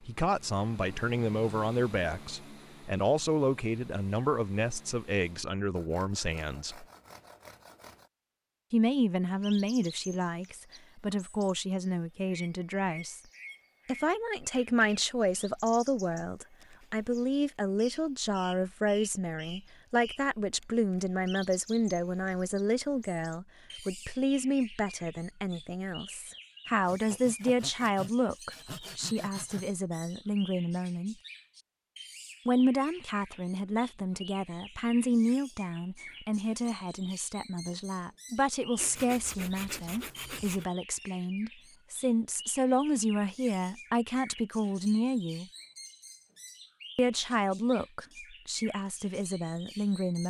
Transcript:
He caught some by turning them over on their backs, and also located a number of nests of eggs under the warm sands. He may even have a maid if she likes, but of course she has no occasion to dress. If I might take my choice of all the world, I believe a little jar of rosemary, like that which bloomed in my mother's window when I was a little girl, would please me better than anything else. "How does this dear child look?" she asked of Isabel, lingering a moment. When Madame Catherine had left them together, Pansy kneeled down and hid her head in her stepmother's lap. "But it will scarcely matter," Isabel explained, "since, so long as you are here, I can't be called near you." "Dear child, look," she asked of Isabel, lingering a moment.